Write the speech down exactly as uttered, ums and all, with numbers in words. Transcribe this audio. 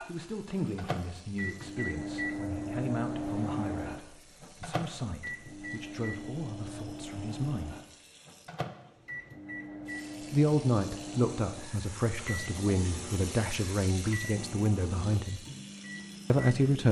He was still tingling from this new experience when he came out on the high road and saw a sight which drove all other thoughts from his mind. The old knight looked up as a fresh gust of wind with a dash of rain beat against the window behind him. Ever as he returned